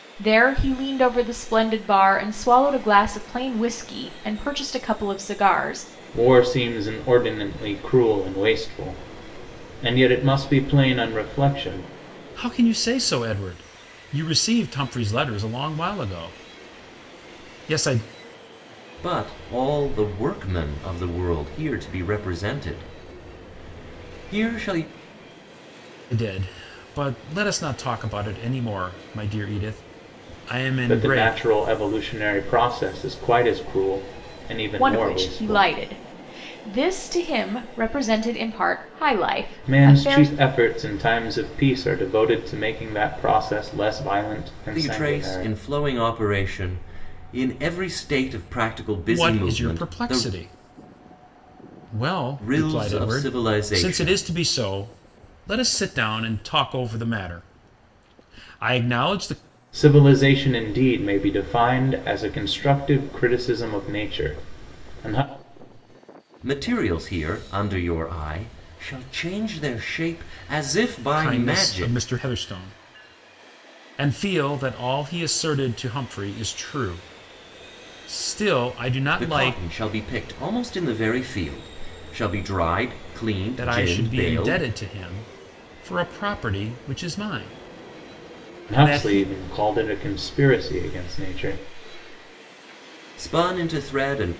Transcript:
There he leaned over the splendid bar and swallowed a glass of plain whiskey and purchased a couple of cigars. War seems inordinately cruel and wasteful, and yet it must be plain on reflection. How can you say so, Edward? You received Humphrey's letters a long while ago. Yes, I... But all the workmen of the world here to be represented. Here shall you... I did, but let us not talk about it any more, my dear Edith. I am in But the natural evolutionary process is quite as cruel, and even more wasteful. One of which he lighted. This, to him, represented in part high life. Man's chief efforts in times of peace are devoted to making that process less violent and sanguinary. You trace in flowing operation, in every state of practical busy movement... What is your perplexity? Well, replied Edward, since it is to be so, let us sit down and talk over the matter. I acknowledge the... Civilization indeed may be defined as a constructive criticism of nature, and how... Materials here, under your eye, shall change their shape as if by magic. Of Mr. Heatherstone, and feel that all he asserted to Humphrey is true. Still, I do not like... The cotton shall be picked almost in the very field, shall be dried, cleaned, that I should be indebted to him for a property which is mine. Huxley even called it a conspiracy against nature. Spun into thread and